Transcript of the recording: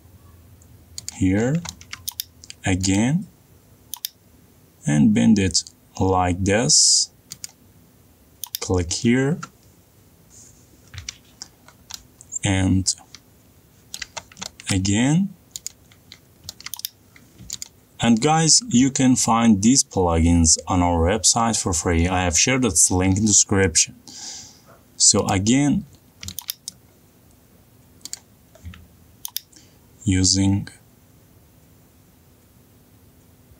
here again and bend it like this. Click here and again. And guys, you can find these plugins on our website for free. I have shared its link in the description. So again, using